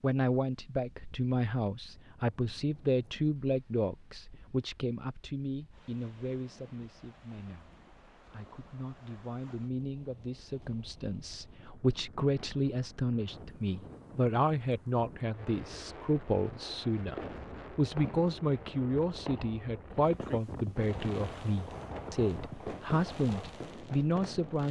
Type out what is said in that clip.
When I went back to my house, I perceived there 2 black dogs, which came up to me in a very submissive manner. I could not divine the meaning of this circumstance, which greatly astonished me. But I had not had these scruples sooner. It was because my curiosity had quite got the better of me. I said, "Husband, be not surprised